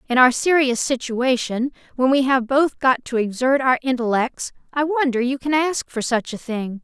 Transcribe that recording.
In our serious situation, when we have both got to exert our intellects, I wonder you can ask for such a thing.